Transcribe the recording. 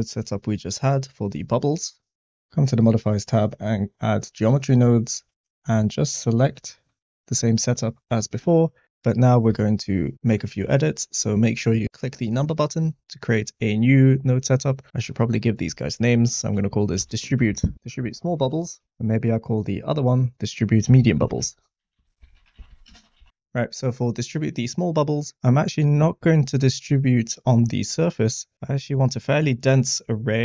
setup we just had for the bubbles. Come to the modifiers tab and add geometry nodes and just select the same setup as before, but now we're going to make a few edits. So make sure you click the number button to create a new node setup. I should probably give these guys names. I'm going to call this distribute small bubbles, and maybe I'll call the other one distribute medium bubbles. Right, so for distribute the small bubbles, I'm actually not going to distribute on the surface. I actually want a fairly dense array